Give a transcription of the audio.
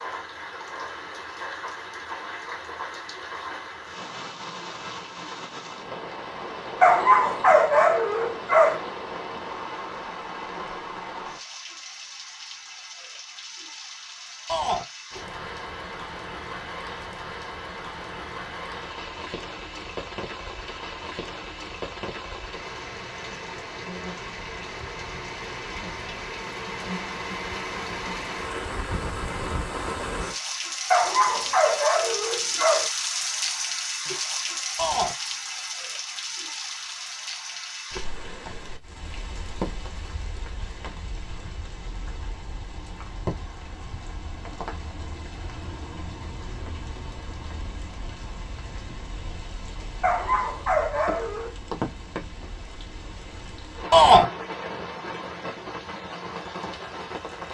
(no speech)